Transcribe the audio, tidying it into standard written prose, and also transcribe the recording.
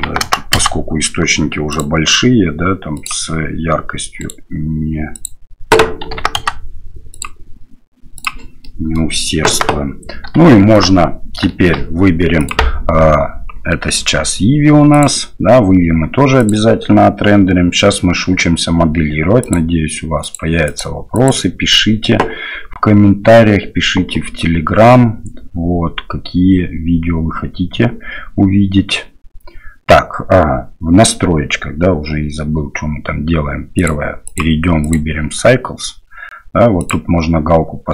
поскольку источники уже большие, да, там с яркостью не усердствуем. Ну и можно теперь выберем, это сейчас Eevee у нас, да, Eevee мы тоже обязательно отрендерим. Сейчас мы учимся моделировать. Надеюсь, у вас появятся вопросы. Пишите в комментариях, пишите в Telegram, вот, какие видео вы хотите увидеть. Так, в настроечках, да, уже и забыл, что мы там делаем. Первое, перейдем, выберем Cycles. Да, вот тут можно галку поставить.